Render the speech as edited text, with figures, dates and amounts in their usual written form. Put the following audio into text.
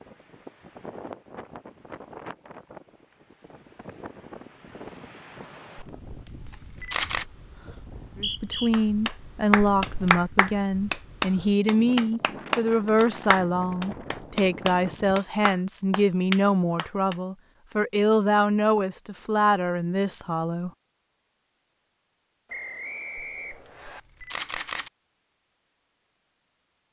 Between and lock them up again, and he to me, for the reverse I long. Take thyself hence, and give me no more trouble, for ill thou knowest to flatter in this hollow.